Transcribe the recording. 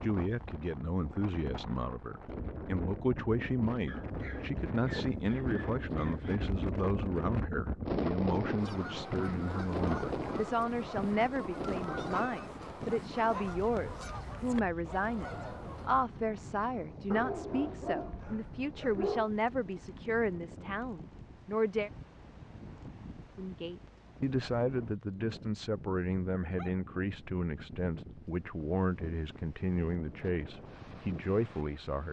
Juliet could get no enthusiasm out of her, and look which way she might, she could not see any reflection on the faces of those around her, the emotions which stirred in her own. This honor shall never be claimed as mine, but it shall be yours, to whom I resign it. Ah, fair sire, do not speak so. In the future we shall never be secure in this town, nor dare gate. He decided that the distance separating them had increased to an extent which warranted his continuing the chase. He joyfully saw her